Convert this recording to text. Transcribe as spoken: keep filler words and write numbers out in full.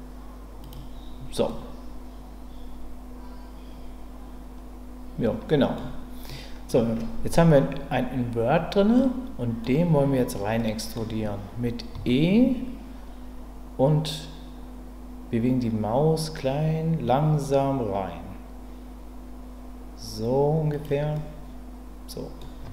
So. Ja, genau. So, jetzt haben wir ein Invert drin und den wollen wir jetzt rein extrudieren. Mit E und bewegen die Maus klein, langsam rein. So ungefähr. So.